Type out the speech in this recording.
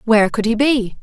Where could he be?